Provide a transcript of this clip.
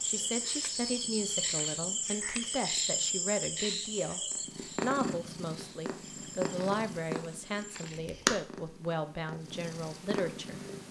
She said she studied music a little and confessed that she read a good deal, novels mostly, though the library was handsomely equipped with well-bound general literature.